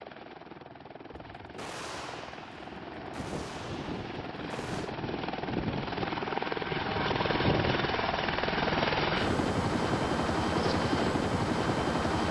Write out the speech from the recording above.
(no speech)